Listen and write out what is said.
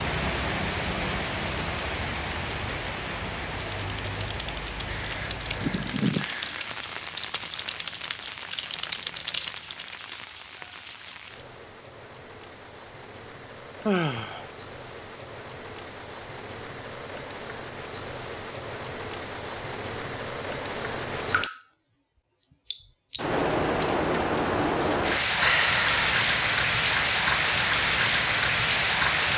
(no speech)